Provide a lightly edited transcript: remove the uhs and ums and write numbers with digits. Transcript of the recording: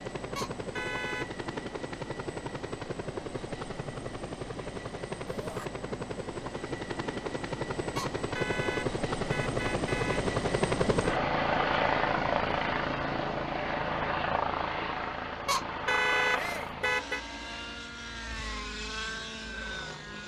(no speech)